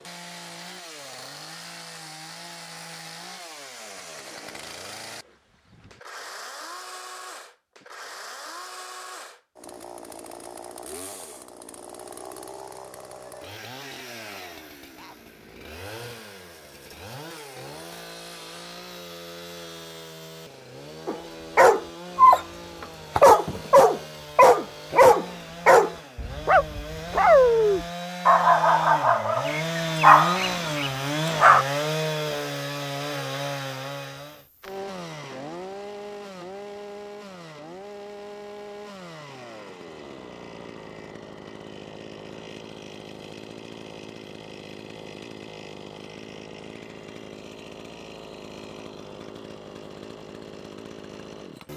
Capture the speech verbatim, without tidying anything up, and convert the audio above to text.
(no speech)